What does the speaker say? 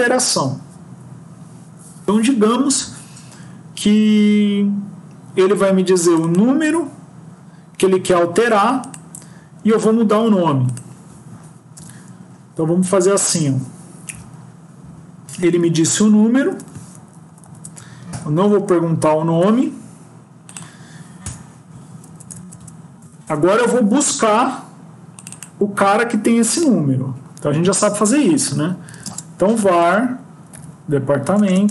consideração. Então, digamos que ele vai me dizer o número que ele quer alterar e eu vou mudar o nome. Então, vamos fazer assim, ó. Ele me disse o número, eu não vou perguntar o nome. Agora eu vou buscar o cara que tem esse número. Então a gente já sabe fazer isso, né? Então var departamento